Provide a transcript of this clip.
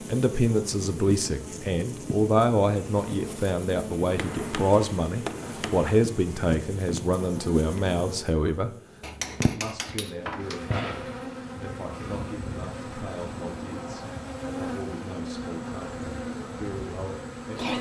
Independence is a blessing, and although I have not yet found out the way to get prize money, what has been taken has run into our mouths, however. It must turn out very hard. If I cannot get enough to pay off my debts, there will be no small company very well.